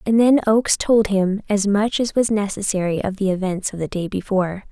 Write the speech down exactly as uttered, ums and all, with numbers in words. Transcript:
And then Oakes told him as much as was necessary of the events of the day before.